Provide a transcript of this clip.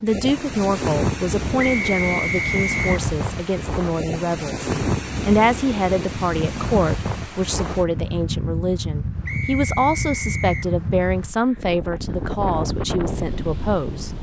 The Duke of Norfolk was appointed general of the king's forces against the northern rebels, and as he headed the party at court, which supported the ancient religion, he was also suspected of bearing some favor to the cause which he was sent to oppose.